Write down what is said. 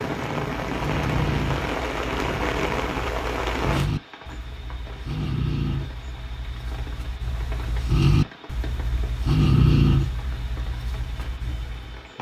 (no speech)